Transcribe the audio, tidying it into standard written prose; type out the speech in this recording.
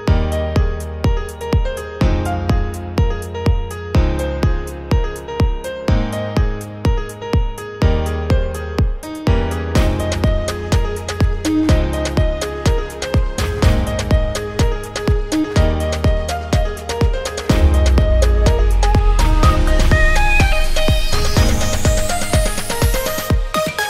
(no speech)